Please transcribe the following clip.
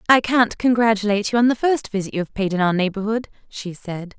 "I can't congratulate you on the first visit you have paid in our neighborhood," she said.